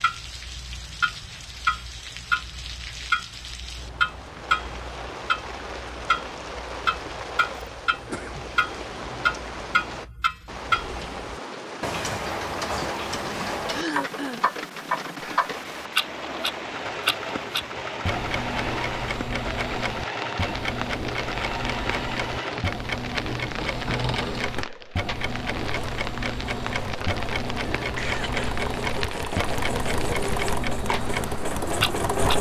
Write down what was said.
(no speech)